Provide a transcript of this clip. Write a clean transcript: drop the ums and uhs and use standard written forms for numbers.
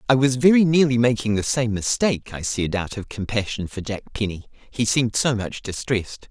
I was very nearly making the same mistake, I said out of compassion for Jack Penny. He seemed so much distressed.